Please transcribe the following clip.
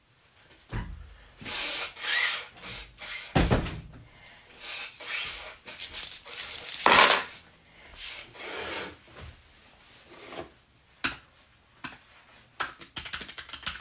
(no speech)